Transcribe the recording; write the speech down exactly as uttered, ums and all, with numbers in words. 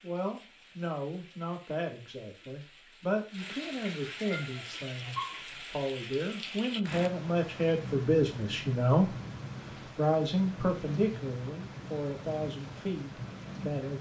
Well, no, not that exactly. But you can't understand these things, Polly dear. Women haven't much head for business, you know. Rising perpendicularly for a thousand feet, that